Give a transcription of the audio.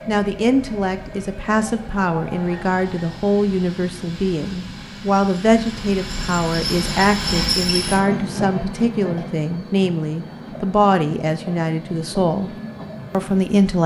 Now the intellect is a passive power in regard to the whole universal being, while the vegetative power is active in regard to some particular thing, namely, the body as united to the soul, or from the intellect.